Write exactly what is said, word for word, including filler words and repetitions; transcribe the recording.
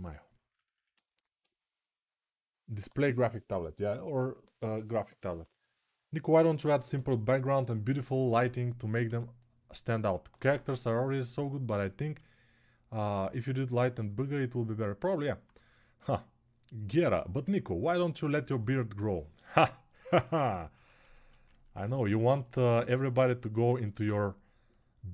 Mayo. Display graphic tablet, yeah, or uh, graphic tablet. Nico, why don't you add simple background and beautiful lighting to make them stand out? Characters are already so good, but I think uh, if you did light and bigger, it will be better. Probably, yeah. Huh. Gera, but Nico, why don't you let your beard grow? Ha! Ha ha! I know, you want uh, everybody to go into your